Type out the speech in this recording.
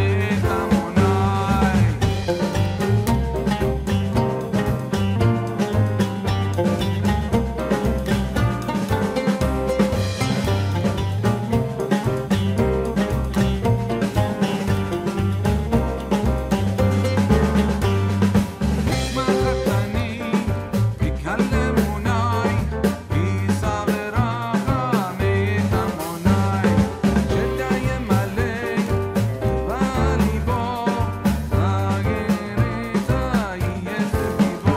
(no speech)